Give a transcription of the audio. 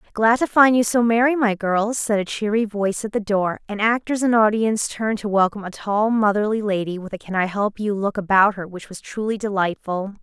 "Glad to find you so merry, my girls," said a cheery voice at the door, and actors and audience turned to welcome a tall, motherly lady with a "Can I help you?" look about her, which was truly delightful.